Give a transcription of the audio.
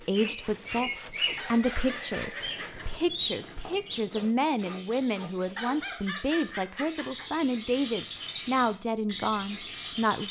aged footsteps, and the pictures of men and women who had once been babes like her little son and David's, now dead and gone, not